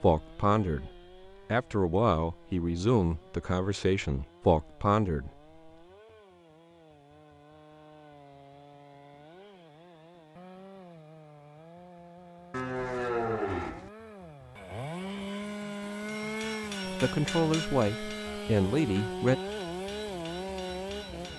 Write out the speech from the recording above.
Falk pondered. After a while, he resumed the conversation. Falk pondered. The controller's wife and Lady read